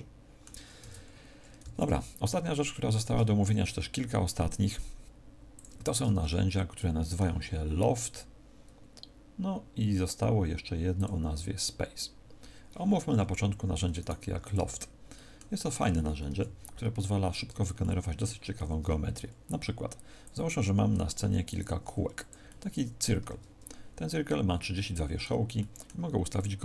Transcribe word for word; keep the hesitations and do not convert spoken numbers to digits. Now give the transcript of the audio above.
Dobra, ostatnia rzecz, która została do omówienia, czy też kilka ostatnich, to są narzędzia, które nazywają się Loft. No i zostało jeszcze jedno o nazwie Space. Omówmy na początku narzędzie takie jak Loft. Jest to fajne narzędzie, które pozwala szybko wygenerować dosyć ciekawą geometrię. Na przykład, załóżmy, że mam na scenie kilka kółek. Taki cyrkel. Ten cyrkel ma trzydzieści dwa wierzchołki i mogę ustawić go